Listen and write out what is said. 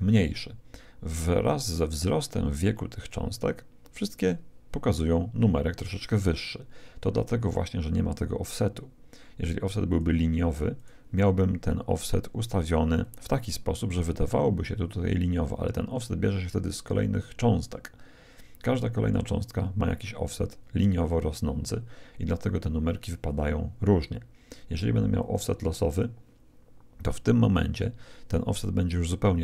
mniejszy. Wraz ze wzrostem wieku tych cząstek wszystkie pokazują numerek troszeczkę wyższy. To dlatego właśnie, że nie ma tego offsetu. Jeżeli offset byłby liniowy, miałbym ten offset ustawiony w taki sposób, że wydawałoby się to tutaj liniowo, ale ten offset bierze się wtedy z kolejnych cząstek. Każda kolejna cząstka ma jakiś offset liniowo rosnący i dlatego te numerki wypadają różnie. Jeżeli będę miał offset losowy, to w tym momencie ten offset będzie już zupełnie